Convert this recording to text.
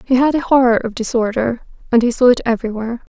He had a horror of disorder, and he saw it everywhere.